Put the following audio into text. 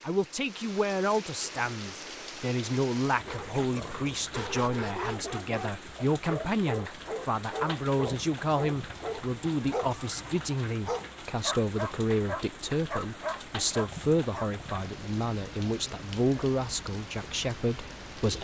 I will take you where an altar stands. There is no lack of holy priests to join their hands together. Your companion, Father Ambrose as you call him, will do the office fittingly. Cast over the career of Dick Turpin was still further horrified at the manner in which that vulgar rascal, Jack Sheppard, was